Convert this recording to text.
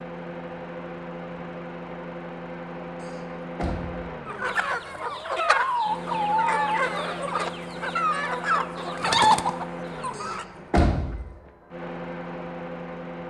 (no speech)